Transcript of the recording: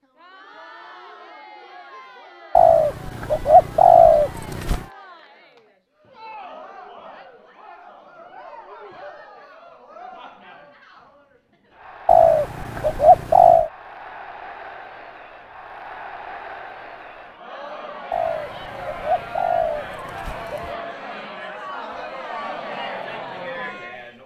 (no speech)